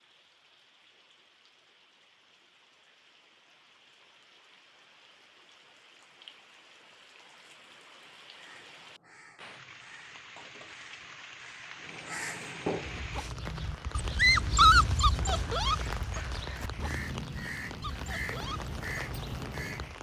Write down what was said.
(no speech)